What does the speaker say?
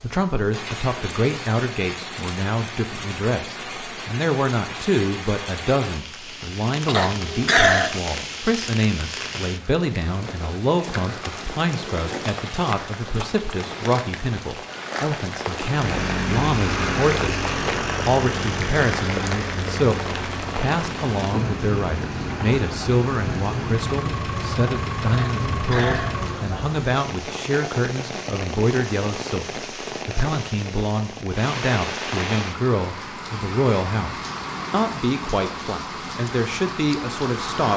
The trumpeters atop the great outer gates were now differently dressed, and there were not 2, but a dozen, lined along the deep pine wall. Chris and Amos lay belly down in a low clump of pine scrub at the top of a precipitous rocky pinnacle. Elephants and camels, llamas and horses, all richly caparisoned in ancient silk, passed along with their riders, made of silver and rock crystal, studded with diamonds and pearls, and hung about with sheer curtains of embroidered yellow silk. The palanquin belonged without doubt to a young girl of the royal house. Not be quite flat, as there should be a sort of stalk